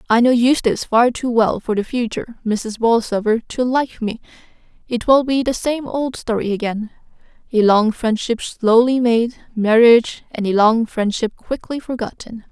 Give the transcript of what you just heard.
I know Eustace far too well for the future, Mrs. Bolsover, to like me. It will be the same old story again. A long friendship slowly made, marriage, and a long friendship quickly forgotten.